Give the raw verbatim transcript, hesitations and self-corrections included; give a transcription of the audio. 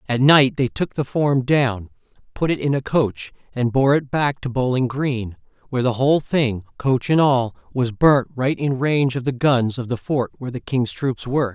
At night they took the form down, put it in a coach, and bore it back to Bowling Green, where the whole thing, coach and all, was burnt right in range of the guns of the fort where the King's troops were.